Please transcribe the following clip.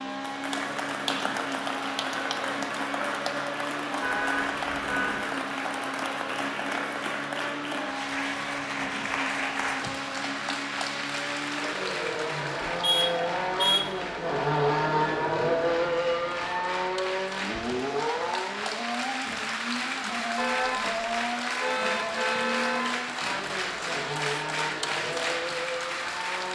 (no speech)